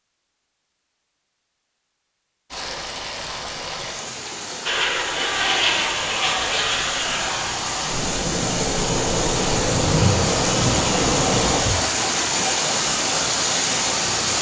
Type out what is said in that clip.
(no speech)